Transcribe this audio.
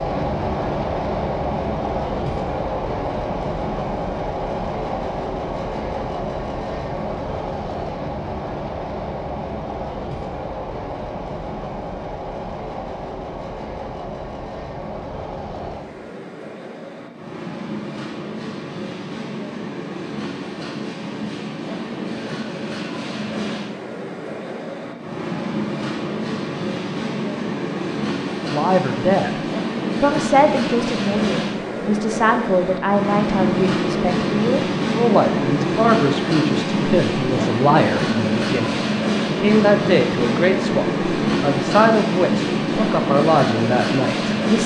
Alive or dead? From a sad and twisted nature, Mr. Sandford, that I might have great respect for you. No light, these barbarous creatures took him who was a liar in the beginning. We came that day to a great swamp, by the side of which we took up our lodging that night. The